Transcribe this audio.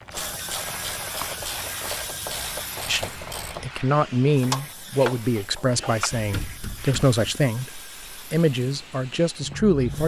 It cannot mean what would be expressed by saying, there's no such thing. Images are just as truly